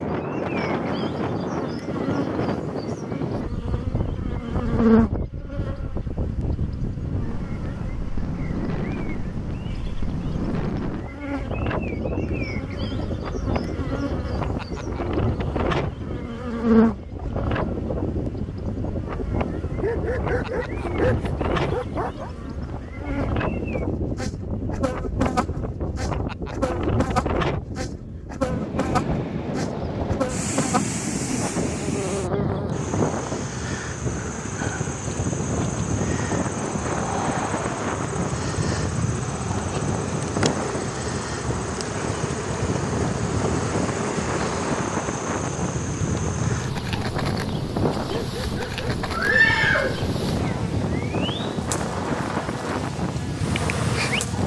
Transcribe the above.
(no speech)